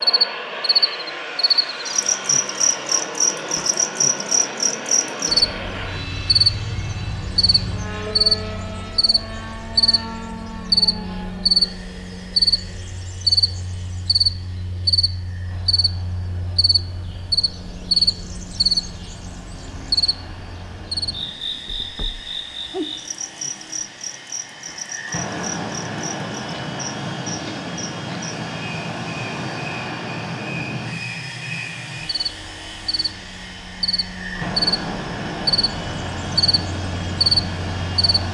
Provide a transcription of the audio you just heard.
(no speech)